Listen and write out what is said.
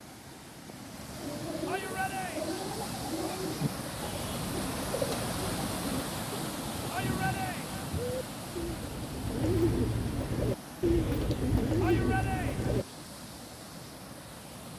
Are you ready? Are you ready? Are you ready?